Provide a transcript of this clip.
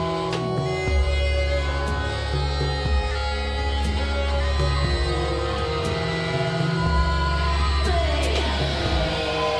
(no speech)